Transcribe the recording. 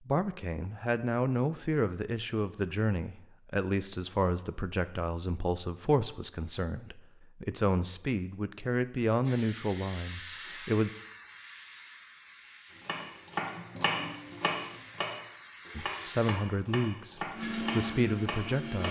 Barbicane had now no fear of the issue of the journey, at least as far as the projectile's impulsive force was concerned. Its own speed would carry it beyond the neutral line. It would (700 leagues), the speed of the projectile